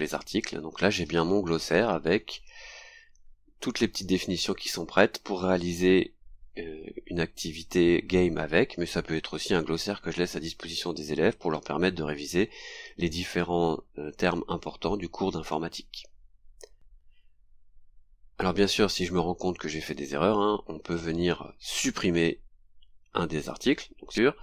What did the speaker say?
les articles. Donc là j'ai bien mon glossaire avec toutes les petites définitions qui sont prêtes pour réaliser une activité game avec, mais ça peut être aussi un glossaire que je laisse à disposition des élèves pour leur permettre de réviser les différents termes importants du cours d'informatique. Alors bien sûr, si je me rends compte que j'ai fait des erreurs, on peut venir supprimer un des articles, donc sûr,